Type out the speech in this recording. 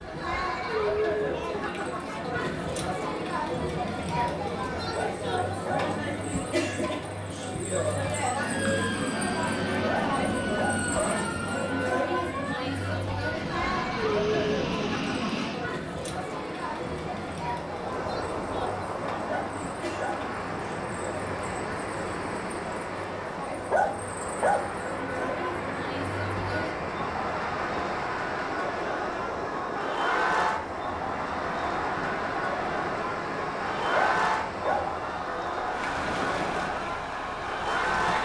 (no speech)